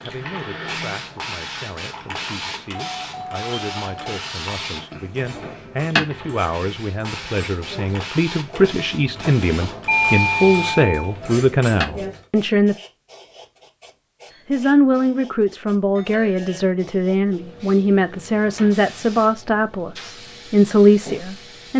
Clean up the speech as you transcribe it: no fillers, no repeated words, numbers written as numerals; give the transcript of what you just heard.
Having made a track with my chariot from sea to sea, I ordered my Torsten Russians to begin, and in a few hours we had the pleasure of seeing a fleet of British East Indiamen in full sail through the canal. His unwilling recruits from Bulgaria deserted to the enemy when he met the Saracens at Sebastopolis in Cilicia,